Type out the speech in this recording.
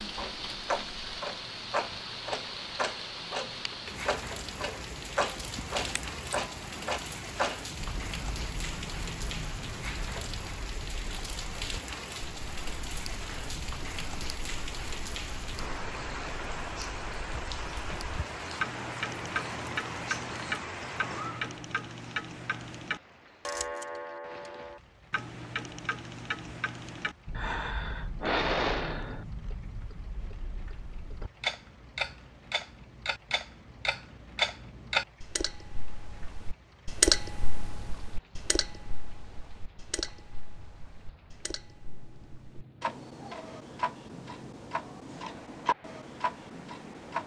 (no speech)